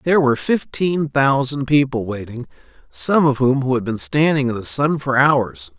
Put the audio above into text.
There were 15,000 people waiting, some of whom had been standing in the sun for hours.